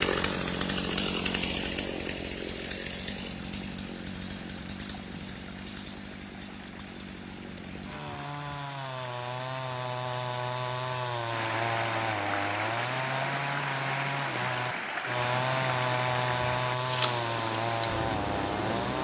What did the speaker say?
(no speech)